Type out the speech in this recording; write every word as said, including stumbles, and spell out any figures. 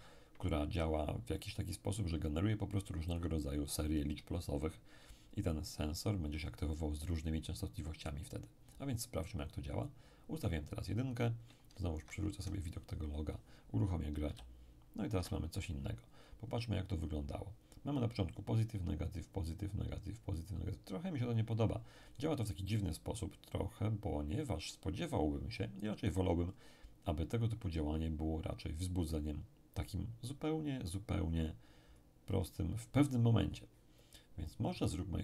która działa w jakiś taki sposób, że generuje po prostu różnego rodzaju serie liczb losowych i ten sensor będzie się aktywował z różnymi częstotliwościami wtedy. A więc sprawdźmy, jak to działa. Ustawiłem teraz jedynkę, znowuż przywrócę sobie widok tego loga, uruchomię grę. No i teraz mamy coś innego. Popatrzmy, jak to wyglądało. Mamy na początku pozytyw, negatyw, pozytyw, negatyw, pozytyw, negatyw. Trochę mi się to nie podoba. Działa to w taki dziwny sposób trochę, ponieważ spodziewałbym się i raczej wolałbym, aby tego typu działanie było raczej wzbudzeniem takim zupełnie, zupełnie prostym w pewnym momencie. Więc może zróbmy